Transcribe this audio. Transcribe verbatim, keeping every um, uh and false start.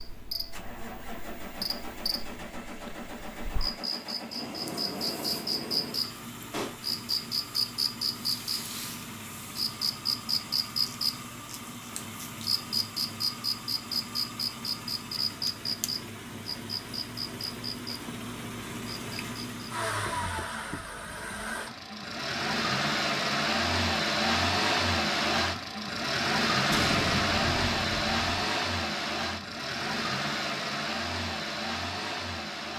(no speech)